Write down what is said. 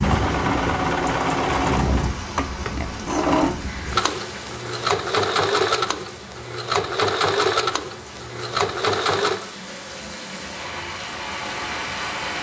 (no speech)